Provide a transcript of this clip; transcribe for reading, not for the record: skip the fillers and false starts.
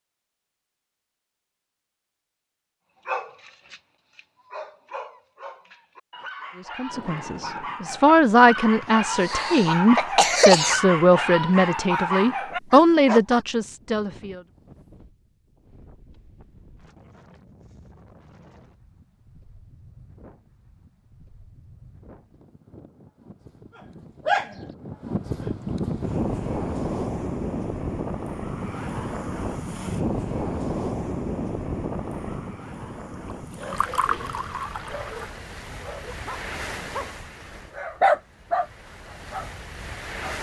There's consequences. As far as I can ascertain, said Sir Wilfrid meditatively, only the Duchess Delafield.